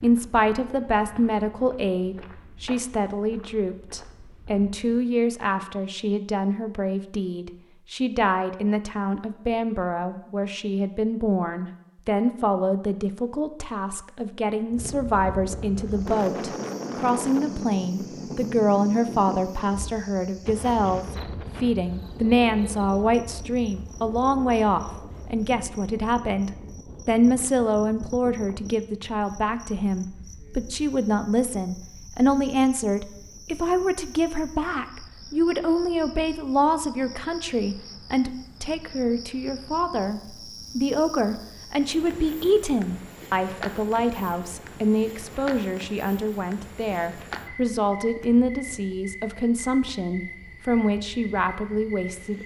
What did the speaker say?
In spite of the best medical aid, she steadily drooped, and 2 years after she had done her brave deed, she died in the town of Bamborough, where she had been born. Then followed the difficult task of getting the survivors into the boat. Crossing the plain, the girl and her father passed a herd of gazelles, feeding. The man saw a white stream a long way off and guessed what had happened. Then Masilo implored her to give the child back to him, but she would not listen, and only answered, "If I were to give her back, you would only obey the laws of your country and take her to your father, the ogre, and she would be eaten." Life at the lighthouse and the exposure she underwent there resulted in the disease of consumption, from which she rapidly wasted